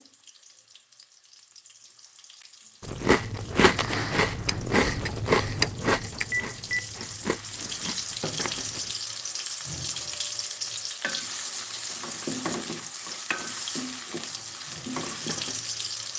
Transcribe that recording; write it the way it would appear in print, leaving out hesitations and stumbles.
(no speech)